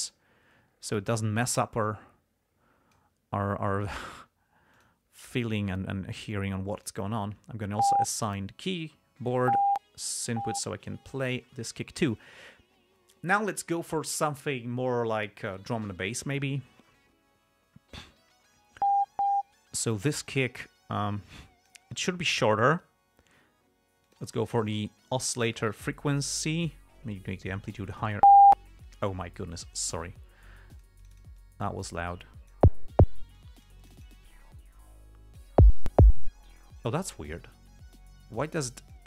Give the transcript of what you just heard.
so it doesn't mess up our feeling and hearing on what's going on. I'm going to also assign the keyboard input so I can play this kick too. Now let's go for something more like drum and bass maybe. So this kick, it should be shorter. Let's go for the oscillator frequency. Maybe make the amplitude higher. Oh my goodness, sorry. That was loud. Oh, that's weird. Why does it